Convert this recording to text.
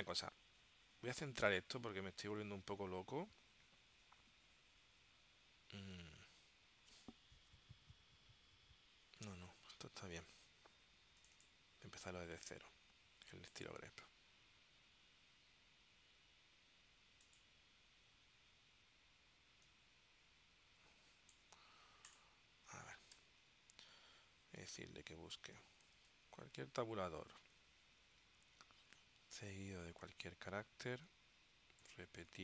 cosa. Voy a centrar esto porque me estoy volviendo un poco loco. No, esto está bien. Voy a empezarlo desde cero. El estilo grep. A ver. Voy a decirle que busque cualquier tabulador seguido de cualquier carácter, repetir